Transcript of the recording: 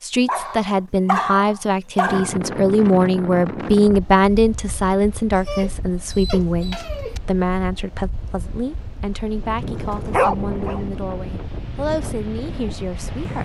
Streets that had been hives of activity since early morning were being abandoned to silence and darkness and the sweeping wind. The man answered pleasantly, and turning back, he called to someone within the doorway. "Hello, Sydney. Here's your sweetheart."